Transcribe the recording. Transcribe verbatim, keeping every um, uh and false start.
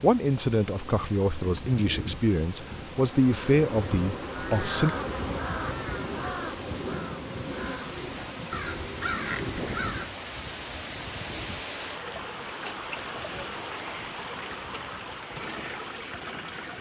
One incident of Cagliostro's English experience was the affair of the Alcin-